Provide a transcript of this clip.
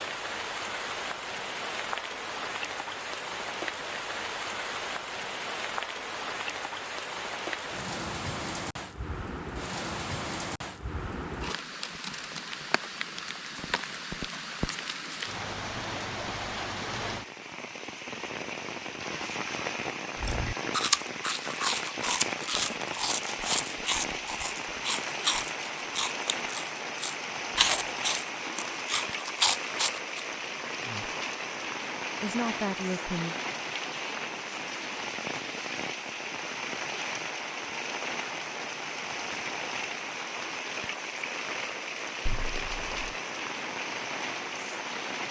Is not that looking?